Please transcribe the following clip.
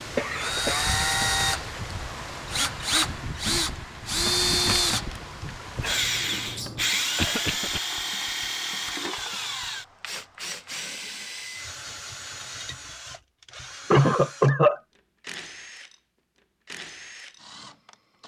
(no speech)